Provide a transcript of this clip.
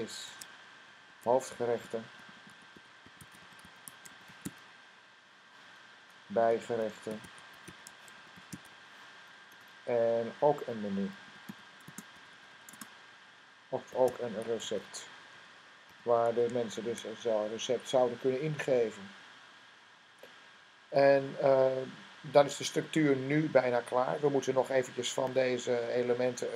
is hoofdgerechten, bijgerechten en ook een menu. Of ook een recept, waar de mensen dus een recept zouden kunnen ingeven. En dan is de structuur nu bijna klaar. We moeten nog eventjes van deze elementen